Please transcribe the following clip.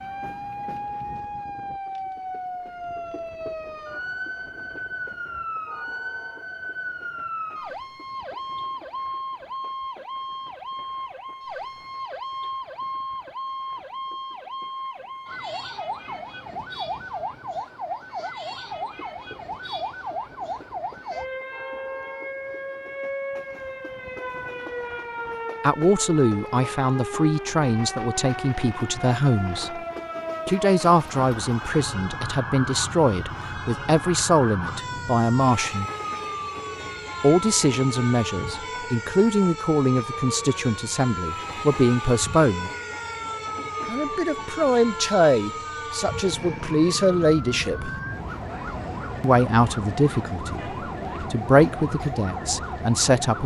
At Waterloo, I found the free trains that were taking people to their homes. 2 days after I was imprisoned, it had been destroyed, with every soul in it, by a Martian. All decisions and measures, including the calling of the Constituent Assembly, were being postponed. And a bit of prime tea, such as would please her ladyship. Way out of the difficulty, to break with the cadets and set up